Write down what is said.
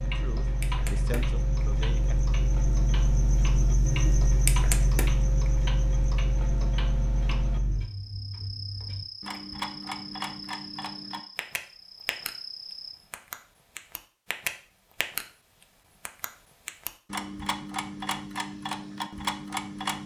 Cristiancho, lo dedica.